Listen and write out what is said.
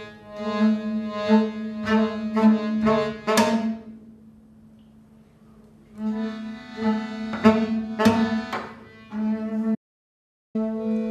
(no speech)